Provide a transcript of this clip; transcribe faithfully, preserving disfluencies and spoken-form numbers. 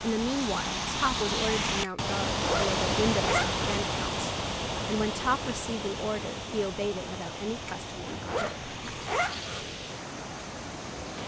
In the meanwhile, Top was ordered to mount guard over the windows of the Grand House, and when Top received an order, he obeyed it without any question or comment.